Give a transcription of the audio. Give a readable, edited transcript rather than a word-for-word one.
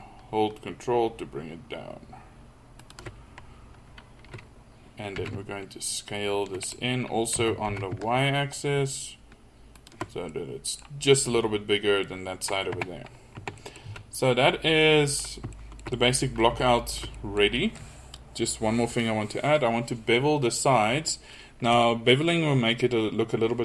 hold Control to bring it down. And then we're going to scale this in also on the y-axis so that it's just a little bit bigger than that side over there. So that is the basic block out ready. Just one more thing I want to add. I want to bevel the sides. Now beveling will make it look a little bit